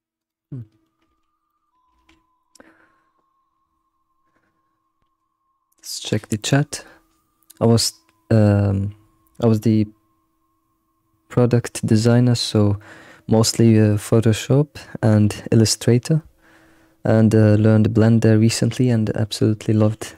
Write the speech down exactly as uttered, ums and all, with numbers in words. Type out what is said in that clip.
Hm. Let's check the chat. I was um, I was the product designer, so mostly uh, Photoshop and Illustrator, and uh, learned Blender recently and absolutely loved